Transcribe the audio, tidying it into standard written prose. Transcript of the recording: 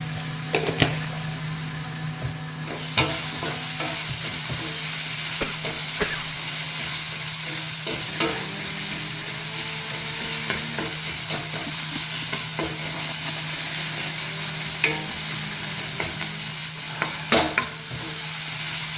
(no speech)